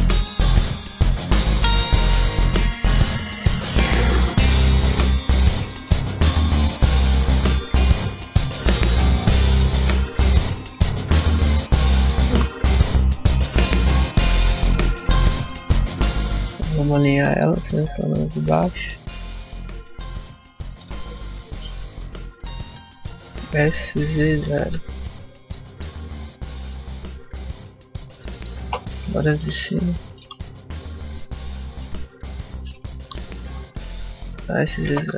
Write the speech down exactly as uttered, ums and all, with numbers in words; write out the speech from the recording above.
Vamos alinhar ela, selecionando de baixo. S Z zero. Agora as de cima. S Z zero.